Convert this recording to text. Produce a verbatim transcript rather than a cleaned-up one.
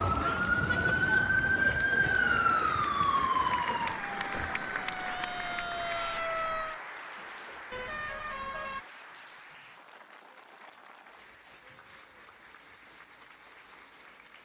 (no speech)